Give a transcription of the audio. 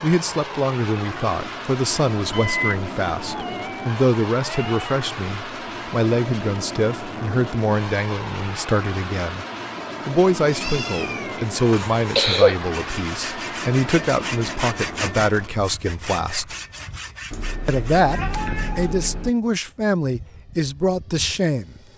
We had slept longer than we thought, for the sun was westering fast, and though the rest had refreshed me, my leg had grown stiff and hurt the more in dangling when we started again. The boy's eyes twinkled, and so would mine at so valuable a piece, and he took out from his pocket a battered cowskin flask. Out of that, a distinguished family is brought to shame.